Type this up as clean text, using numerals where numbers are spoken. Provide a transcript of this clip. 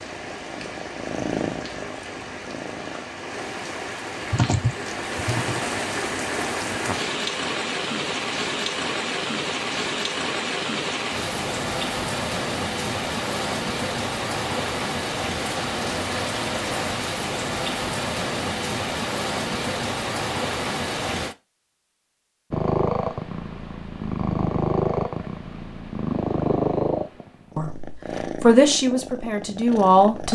For this she was prepared to do all,